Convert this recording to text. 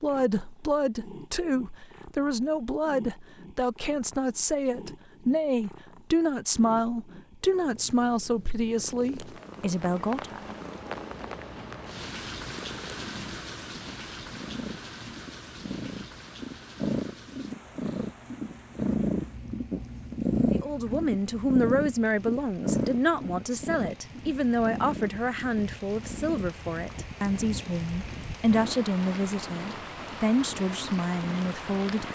Blood, blood, too! There is no blood! Thou canst not say it! Nay, do not smile! Do not smile so piteously!" Isabel got up. The old woman to whom the rosemary belongs did not want to sell it, even though I offered her a handful of silver for it. Pansy's room and ushered in the visitor, then stood smiling with folded